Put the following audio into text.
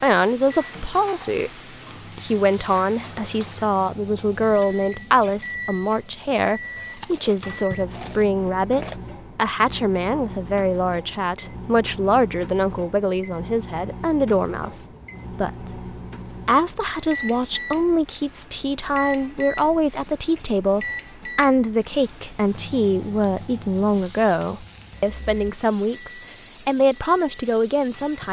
And there's a party," he went on, as he saw the little girl named Alice, a March Hare, which is a sort of spring rabbit, a Hatcher Man with a very large hat, much larger than Uncle Wiggily's on his head, and a Dormouse. "But as the Hatter's watch only keeps tea time, we're always at the tea table, and the cake and tea were eaten long ago, spending some weeks, and they had promised to go again sometime